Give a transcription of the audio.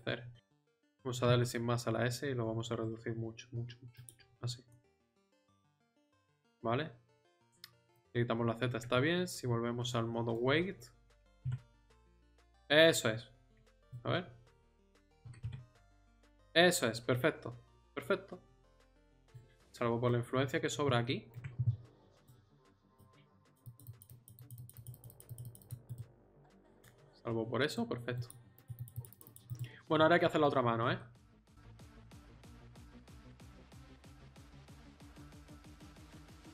hacer. Vamos a darle sin más a la S y lo vamos a reducir mucho. Así. ¿Vale? Quitamos la Z, está bien. Si volvemos al modo weight. Eso es. A ver. Eso es, perfecto. Perfecto. Salvo por la influencia que sobra aquí. Salvo por eso, perfecto. Bueno, ahora hay que hacer la otra mano, ¿eh?